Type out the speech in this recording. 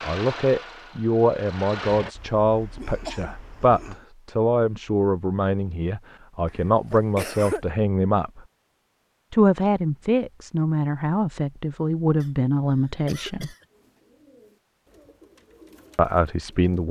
I look at your and my God's child's picture, but till I am sure of remaining here, I cannot bring myself to hang them up. To have had him fixed, no matter how effectively, would have been a limitation. To spend the